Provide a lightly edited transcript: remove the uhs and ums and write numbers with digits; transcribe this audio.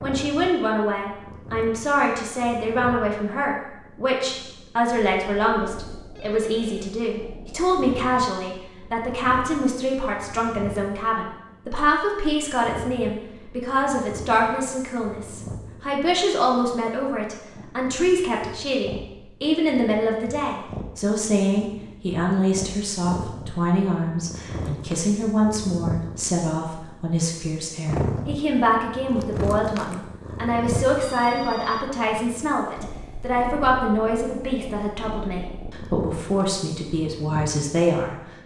when she wouldn't run away, I'm sorry to say they ran away from her, which, as her legs were longest, it was easy to do. He told me casually that the captain was 3 parts drunk in his own cabin. The Path of Peace got its name because of its darkness and coolness. High bushes almost met over it, and trees kept it shady, even in the middle of the day. So saying, he unlaced her soft, twining arms, and kissing her once more, set off on his fierce errand. He came back again with the boiled mutton, and I was so excited by the appetizing smell of it that I forgot the noise of the beast that had troubled me. What will force me to be as wise as they are,